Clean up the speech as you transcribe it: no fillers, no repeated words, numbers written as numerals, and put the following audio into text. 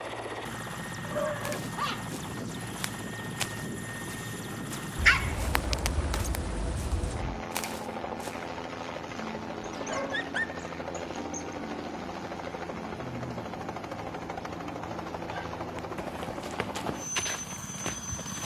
(no speech)